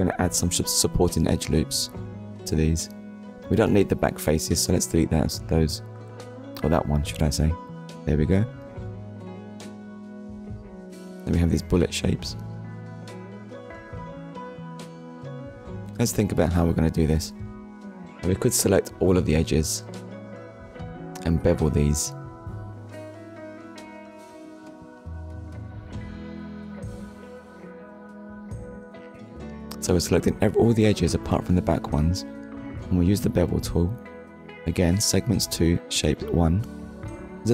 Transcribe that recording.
I'm going to add some supporting edge loops to these. We don't need the back faces, so let's delete those, or that one should I say. There we go. Then we have these bullet shapes. Let's think about how we're going to do this. We could select all of the edges and bevel these. So we're selecting all the edges apart from the back ones, and we'll use the bevel tool. Again, segments 2, shape 1.